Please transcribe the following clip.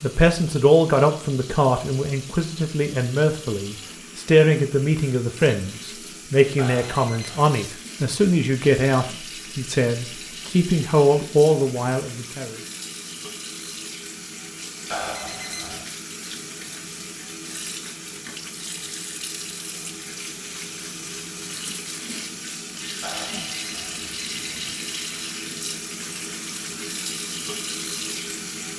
The peasants had all got up from the cart and were inquisitively and mirthfully staring at the meeting of the friends, making their comments on it. "As soon as you get out," he said, keeping hold all the while of the carriage.